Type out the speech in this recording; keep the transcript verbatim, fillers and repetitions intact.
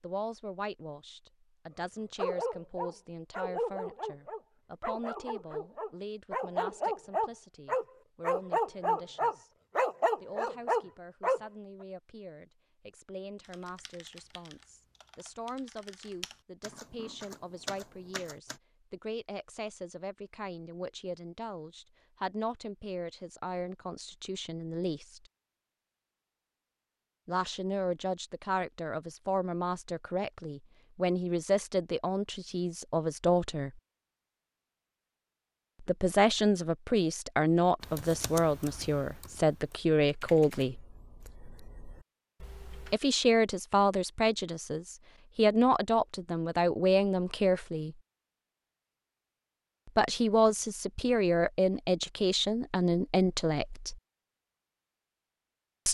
The walls were whitewashed. A dozen chairs composed the entire furniture. Upon the table, laid with monastic simplicity, were only tin dishes. The old housekeeper, who suddenly reappeared, explained her master's response. The storms of his youth, the dissipation of his riper years, the great excesses of every kind in which he had indulged, had not impaired his iron constitution in the least. Lacheneur judged the character of his former master correctly when he resisted the entreaties of his daughter. "The possessions of a priest are not of this world, monsieur," said the curé coldly. If he shared his father's prejudices, he had not adopted them without weighing them carefully. But he was his superior in education and in intellect.